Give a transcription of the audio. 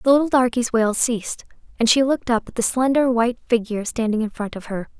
The little darky's wails ceased, and she looked up at the slender white figure standing in front of her.